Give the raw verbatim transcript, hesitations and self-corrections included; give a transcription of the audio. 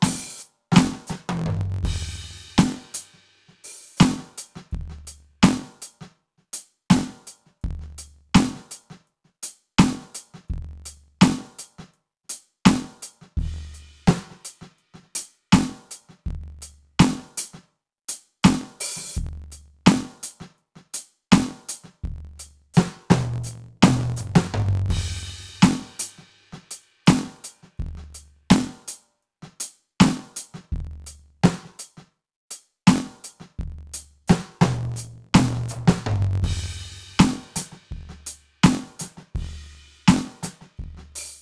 (no speech)